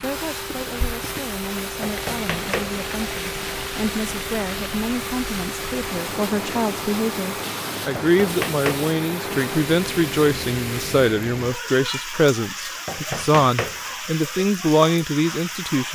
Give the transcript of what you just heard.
There was quite a little stir among the summer colony of the adventure, and Mrs. Ware had many compliments paid her for her child's behavior. I grieve that my waning spring prevents rejoicing in the sight of your most gracious presence. It is on, and the things belonging to these institutions